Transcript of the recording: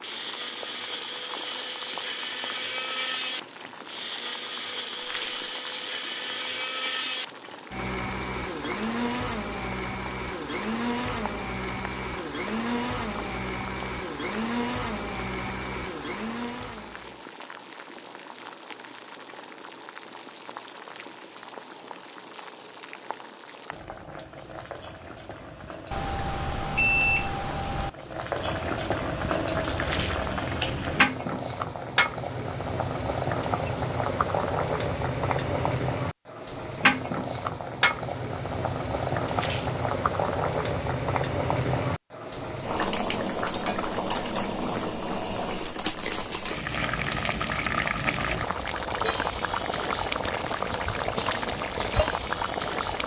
(no speech)